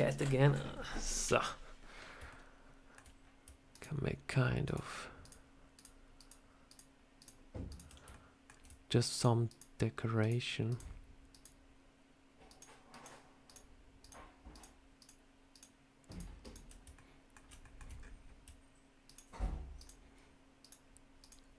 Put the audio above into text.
Cat again. So. Can make kind of just some decoration.